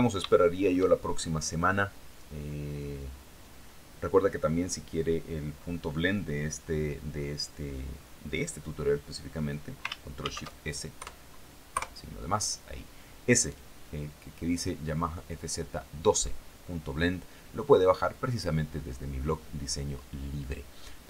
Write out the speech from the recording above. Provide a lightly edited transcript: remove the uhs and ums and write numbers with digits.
esperaría yo la próxima semana. Recuerda que también si quiere el punto blend de este tutorial específicamente, control shift S, signo de más, ahí, S, que dice Yamaha FZ12.blend, lo puede bajar precisamente desde mi blog Diseño Libre.